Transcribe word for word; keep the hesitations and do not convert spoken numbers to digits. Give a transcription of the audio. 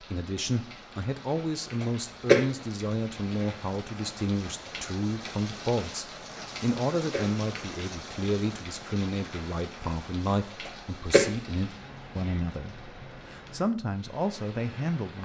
In addition, I had always a most earnest desire to know how to distinguish the true from the false, in order that I might be able clearly to discriminate the right path in life and proceed in it one another. Sometimes also they handled